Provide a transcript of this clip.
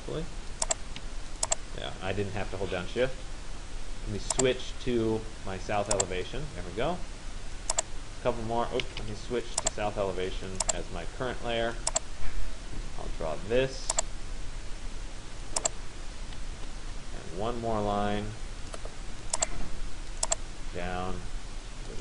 hopefully. Yeah, I didn't have to hold down shift. Let me switch to my south elevation. There we go. A couple more. Oops, let me switch to south elevation as my current layer. I'll draw this. And one more line down